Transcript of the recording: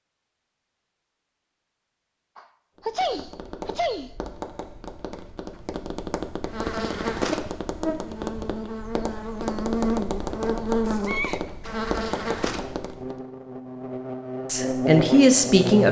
Aching! Aching! And he is speaking